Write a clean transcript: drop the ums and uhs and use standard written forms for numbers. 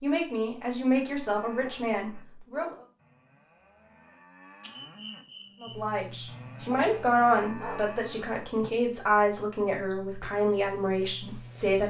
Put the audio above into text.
You make me, as you make yourself, a rich man. The world obliged. She might have gone on, but that she caught Kincaid's eyes looking at her with kindly admiration, say that